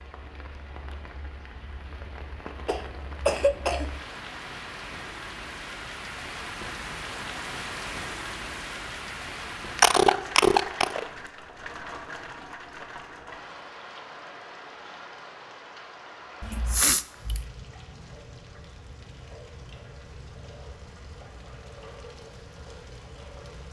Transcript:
(no speech)